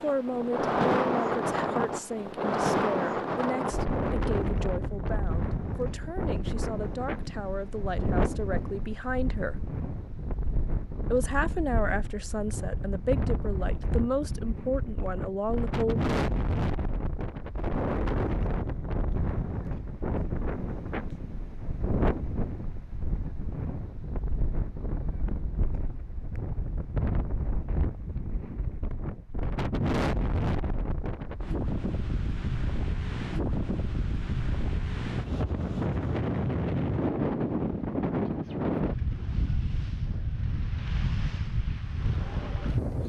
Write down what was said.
For a moment, Mary Margaret's heart sank in despair. The next, it gave a joyful bound, for turning, she saw the dark tower of the lighthouse directly behind her. It was half an hour after sunset, and the Big Dipper light, the most important one along the whole route.